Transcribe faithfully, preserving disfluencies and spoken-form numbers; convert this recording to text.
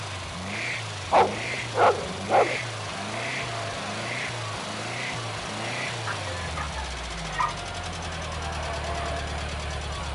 (no speech)